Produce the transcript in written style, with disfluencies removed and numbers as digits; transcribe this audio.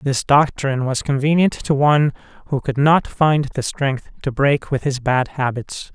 This doctrine was convenient to one who could not find the strength to break with his bad habits.